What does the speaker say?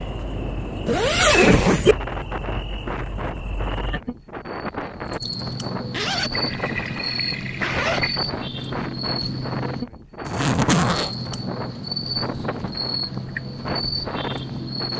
(no speech)